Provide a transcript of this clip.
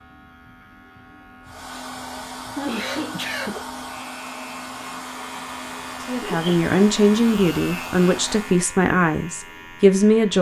Having your unchanging beauty on which to feast my eyes gives me a joy